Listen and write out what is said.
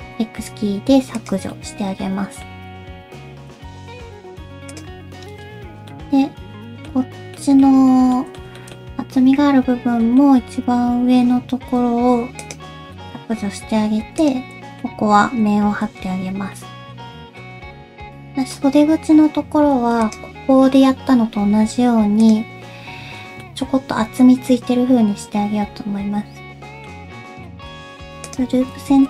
X キーで削除してあげます。で、こっちの厚みがある部分も一番上のところを削除してあげて、ここは面を貼ってあげます。袖口のところは、ここでやったのと同じように、ちょこっと厚みついてる風にしてあげようと思います。ループ線